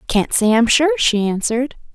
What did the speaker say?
"Can't say I'm sure," she answered.